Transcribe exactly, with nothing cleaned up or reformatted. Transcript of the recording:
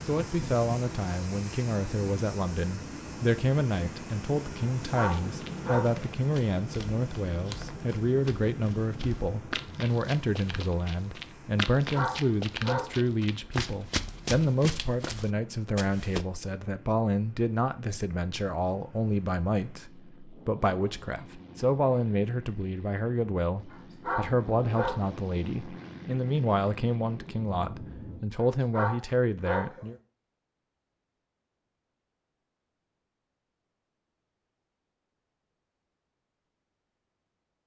So it befell on a time when King Arthur was at London, there came a knight and told King Tynes how that the King Rience of North Wales had reared a great number of people, and were entered into the land, and burnt and slew the king's true liege people. Then the most part of the knights of the Round Table said that Balin did not this adventure all only by might, but by witchcraft. So Balin made her to bleed by her good will, but her blood helped not the lady. In the meanwhile came one to King Lot, and told him while he tarried there near